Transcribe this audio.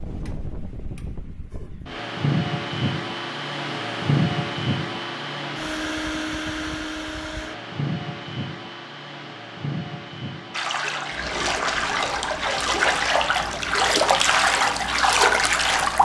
(no speech)